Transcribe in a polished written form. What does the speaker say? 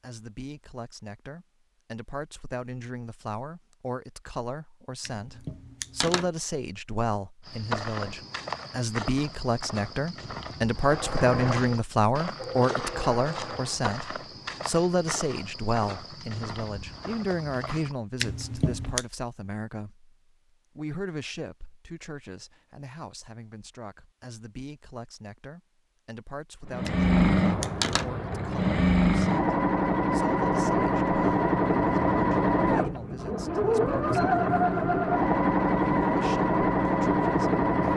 as the bee collects nectar and departs without injuring the flower, or its color or scent, so let a sage dwell in his village. As the bee collects nectar and departs without injuring the flower, or its color or scent, so let a sage dwell in his village. Even during our occasional visits to this part of South America, we heard of a ship, 2 churches, and a house having been struck. As the bee collects nectar and departs without injuring the flower, or its color or scent, so let a sage dwell in his village. Occasional visits to this part of South America, we heard of a ship, 2 churches,